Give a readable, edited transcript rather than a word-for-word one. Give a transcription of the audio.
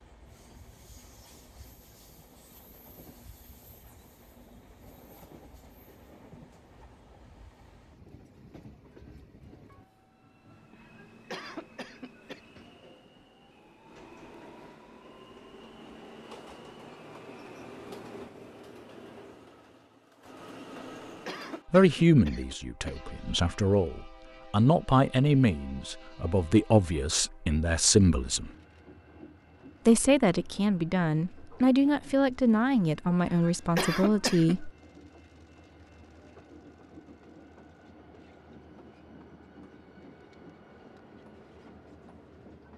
Very human, these utopians, after all, and not by any means above the obvious in their symbolism. They say that it can be done, and I do not feel like denying it on my own responsibility.